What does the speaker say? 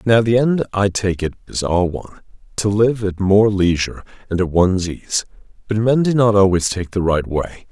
Now the end, I take it, is all one, to live at more leisure and at one's ease. But men do not always take the right way.